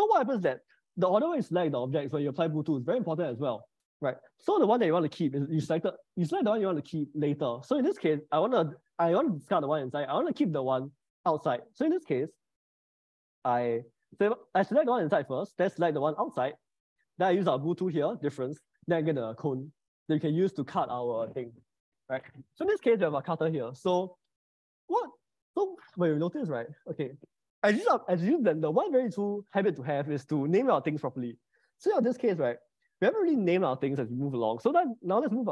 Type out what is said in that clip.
So what happens is that the order when you select the objects when you apply Bluetooth is very important as well, right? So the one that you want to keep is you select the one you want to keep later. So in this case, I want to discard the one inside. I want to keep the one outside. So in this case, I select the one inside first, then select the one outside. Then I use our Bluetooth here, difference. Then I get a cone that you can use to cut our thing, right? So in this case, we have a cutter here. So when you notice, right? Okay, as you the one very useful habit to have is to name our things properly. So in this case, right, we haven't really named our things as we move along. So now let's move on.